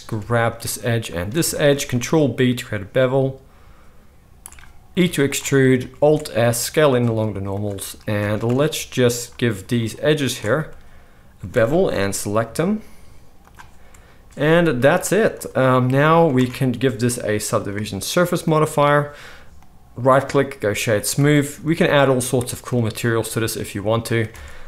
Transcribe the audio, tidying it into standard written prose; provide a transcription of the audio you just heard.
grab this edge and this edge, Control B to create a bevel, E to extrude, Alt S, scale in along the normals, and let's just give these edges here a bevel and select them. And that's it. Now we can give this a subdivision surface modifier. Right click, go shade smooth. We can add all sorts of cool materials to this if you want to.